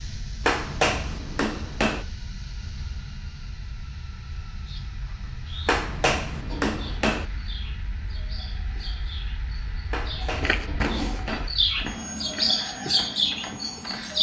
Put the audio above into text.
(no speech)